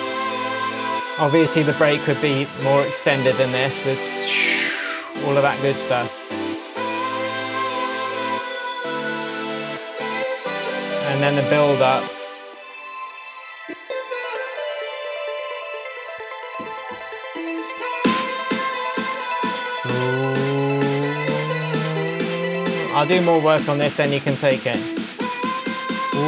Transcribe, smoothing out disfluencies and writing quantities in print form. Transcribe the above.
Obviously the break could be more extended than this with all of that good stuff. And then the build up. I'll do more work on this than you can take it.